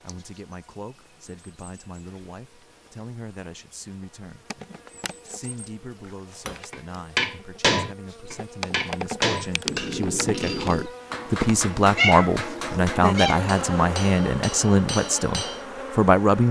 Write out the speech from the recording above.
I went to get my cloak, said goodbye to my little wife, telling her that I should soon return. Seeing deeper below the surface than I, and perchance having a presentiment of my misfortune, she was sick at heart. The piece of black marble, and I found that I had to my hand an excellent whetstone, for by rubbing